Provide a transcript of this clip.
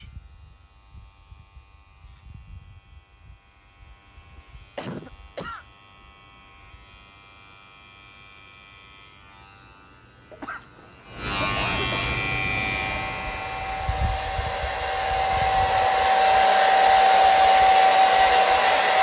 (no speech)